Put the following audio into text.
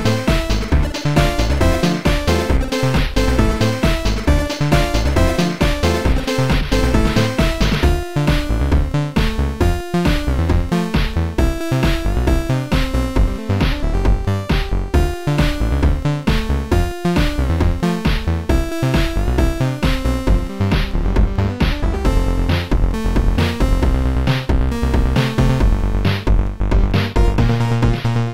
(no speech)